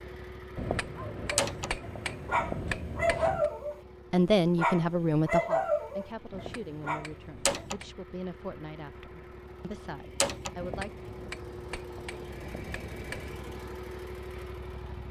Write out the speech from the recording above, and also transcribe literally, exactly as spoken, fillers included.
And then you can have a room with the hall and capital shooting when we return, which will be in a fortnight after. Besides, I would like